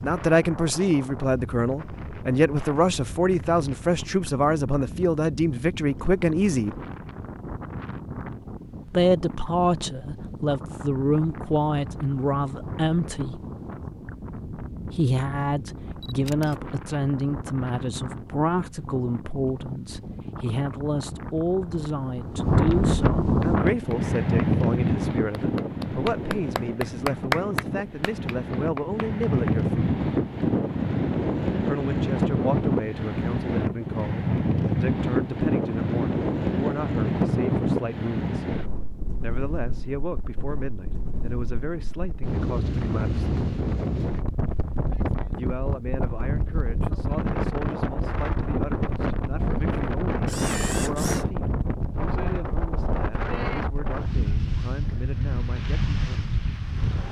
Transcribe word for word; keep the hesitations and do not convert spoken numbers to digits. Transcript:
"Not that I can perceive," replied the colonel. "And yet with the rush of forty thousand fresh troops of ours upon the field, I deemed victory quick and easy." Their departure left the room quiet and rather empty. He had given up attending to matters of practical importance. He had lost all desire to do so. "I'm grateful," said Dick, falling into the spirit of it. "But what pains me, Missus Leffingwell, is the fact that Mister Leffingwell will only nibble at your food." Colonel Winchester walked away to a council that had been called, and Dick turned to Pennington and Warner, who were not hurt, save for slight wounds. Nevertheless, he awoke before midnight, and it was a very slight thing that caused him to come out of sleep. Ewell, a man of iron courage, saw that his soldiers must fight to the uttermost, not for victory only, but for on the field. He was only a harmless lad, and these were dark days, and crime committed now might yet be punished.